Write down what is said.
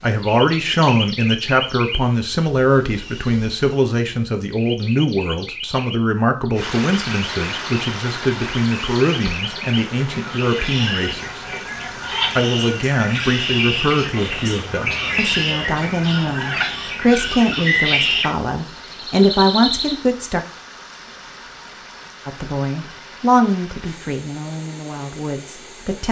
I have already shown in the chapter upon the similarities between the civilizations of the Old and New Worlds some of the remarkable coincidences which existed between the Peruvians and the ancient European races. I will again briefly refer to a few of them. I'll dive in and run. Chris can't read, the rest follow. And if I once get a good start, thought the boy, longing to be free and alone in the wild woods, but